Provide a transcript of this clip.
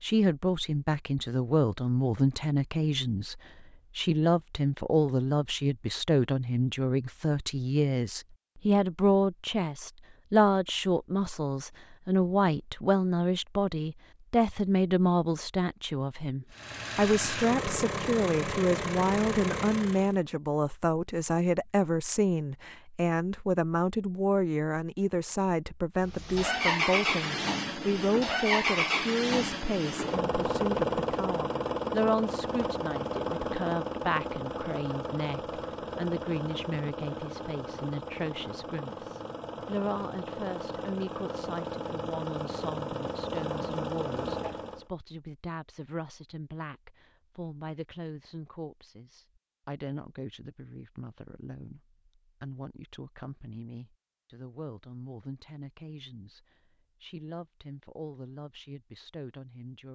She had brought him back into the world on more than 10 occasions. She loved him for all the love she had bestowed on him during 30 years. He had a broad chest, large short muscles, and a white, well-nourished body. Death had made a marble statue of him. I was strapped securely to as wild and unmanageable a thoat as I had ever seen, and, with a mounted warrior on either side to prevent the beast from bolting, we rode forth at a furious pace in pursuit of the cow. Laurent scrutinized it with curved back and craned neck, and the greenish mirror gave his face an atrocious grimace. Laurent at first only caught sight of the wan ensemble of stones and walls, spotted with dabs of russet and black, formed by the clothes and corpses. I dare not go to the bereaved mother alone, and want you to accompany me to the world on more than 10 occasions. She loved him for all the love she had bestowed on him during